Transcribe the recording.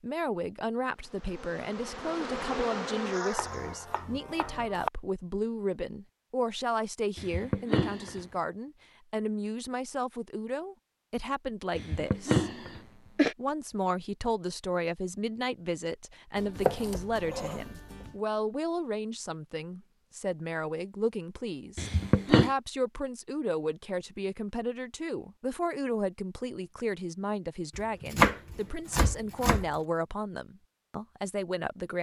Merriwig unwrapped the paper and disclosed a couple of ginger whiskers, neatly tied up with blue ribbon. Or shall I stay here, in the Countess's garden, and amuse myself with Udo? It happened like this. Once more he told the story of his midnight visit and of the king's letter to him. "Well, we'll arrange something," said Merriwig, looking pleased. "Perhaps your Prince Udo would care to be a competitor too." Before Udo had completely cleared his mind of his dragon, the princess and Coronel were upon them. As they went up the grand